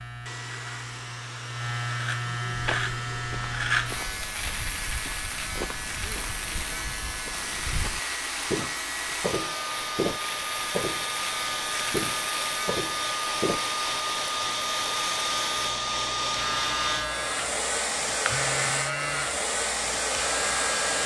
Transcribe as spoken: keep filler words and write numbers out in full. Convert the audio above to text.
(no speech)